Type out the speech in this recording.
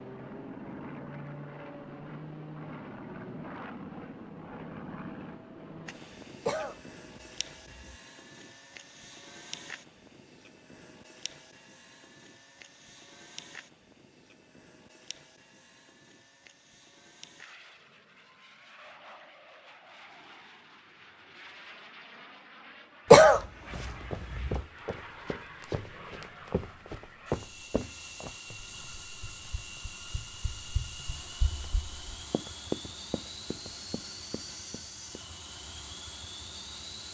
(no speech)